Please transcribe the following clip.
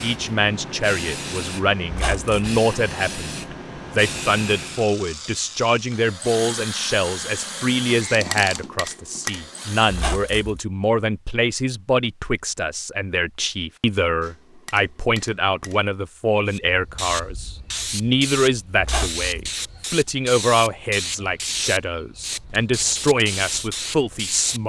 Each man's chariot was running as though naught had happened. They thundered forward, discharging their balls and shells as freely as they had across the sea. None were able to more than place his body twixt us and their chief. Neither, I pointed out one of the fallen air cars. Neither is that the way, flitting over our heads like shadows, and destroying us with filthy smoke.